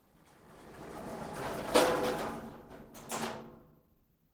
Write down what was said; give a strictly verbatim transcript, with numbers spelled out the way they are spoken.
(no speech)